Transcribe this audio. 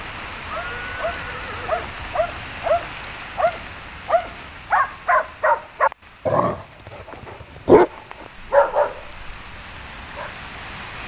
(no speech)